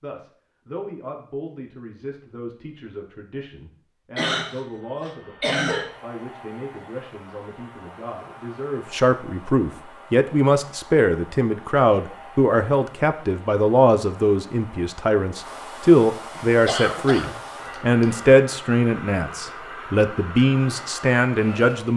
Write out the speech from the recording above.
Thus, though we ought boldly to resist those teachers of tradition, and though the laws of the prophet by which they make aggressions on the people of God deserve sharp reproof, yet we must spare the timid crowd who are held captive by the laws of those impious tyrants, till they are set free, and instead strain at gnats. Let the beams stand and judge the